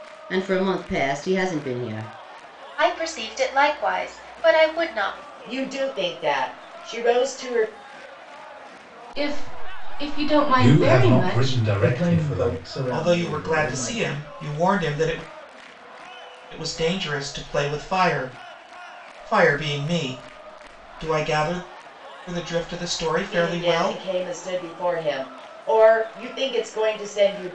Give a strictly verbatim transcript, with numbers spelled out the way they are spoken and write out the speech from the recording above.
And for a month past, he hasn't been here. I perceived it likewise, but I would not. You do think that. She rose to her... If... if you don't mind you very much... You have not written directly for them. Although you were glad to see him, you warned him that it... it was dangerous to play with fire. Fire being me. Do I gather the drift of the story fairly well? He came and stood before him. Or you think it's going to send you